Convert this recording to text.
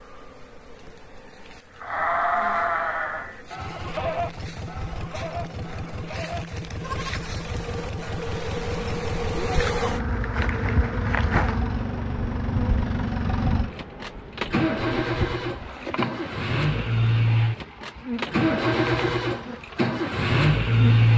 (no speech)